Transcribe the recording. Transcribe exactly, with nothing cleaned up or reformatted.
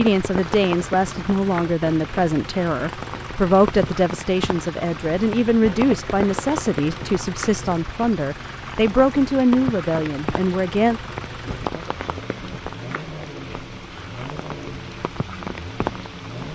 The obedience of the Danes lasted no longer than the present terror, provoked at the devastations of Edred, and even reduced by necessity to subsist on plunder. They broke into a new rebellion and were again